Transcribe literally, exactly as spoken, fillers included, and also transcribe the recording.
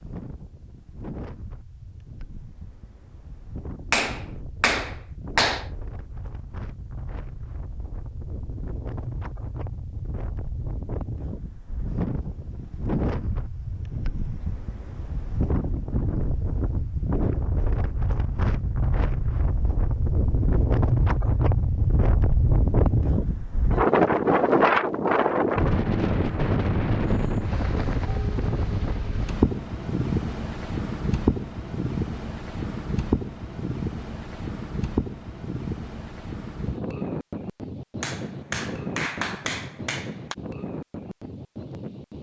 (no speech)